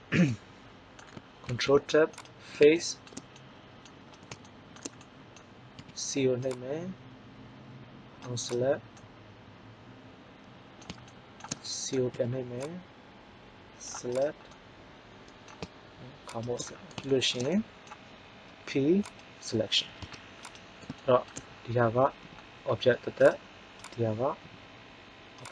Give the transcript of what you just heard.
Control tab, face, see your name, on select, see your name, select, combo selection, P selection. Right, the object that, the object